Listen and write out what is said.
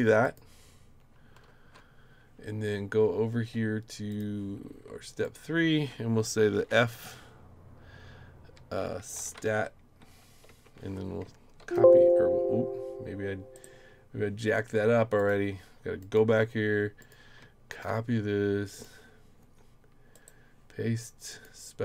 that. And then go over here to our step 3, and we'll say the F stat, and then we'll copy, or maybe I jacked that up already. Gotta go back here, copy this, paste